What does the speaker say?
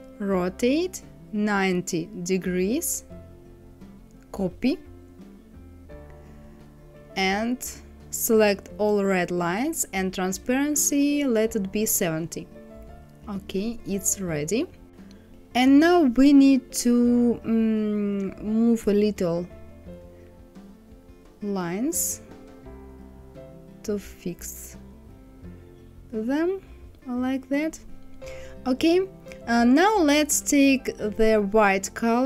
rotate 90 degrees, copy, and select all red lines and transparency, let it be 70. Okay, it's ready. And now we need to move a little lines to fix them like that. Okay, now let's take the white color